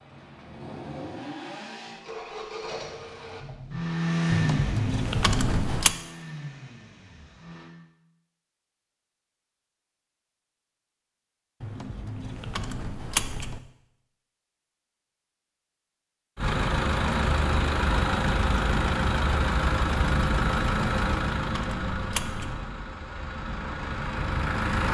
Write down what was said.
(no speech)